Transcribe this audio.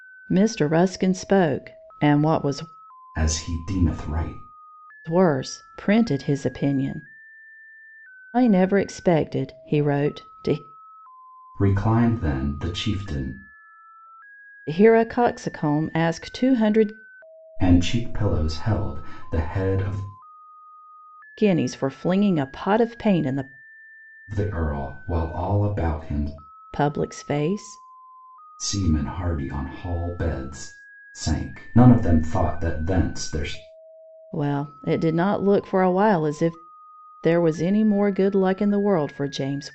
Mr. Ruskin spoke, and what was as he deemeth right. Worse, printed his opinion. I never expected, he wrote, to reclined then the chieftain, hear a coxcomb ask 200 and cheek pillows held the head of guineas for flinging a pot of paint in the earl, while all about him public's face. Seamen hardy on hall beds sank. None of them thought that thence there. Well, it did not look for a while as if there was any more good luck in the world for James